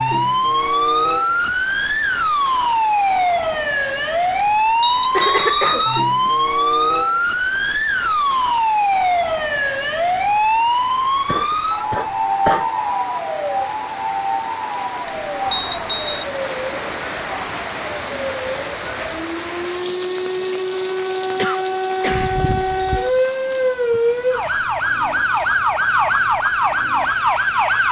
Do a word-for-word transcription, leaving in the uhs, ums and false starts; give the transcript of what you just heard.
(no speech)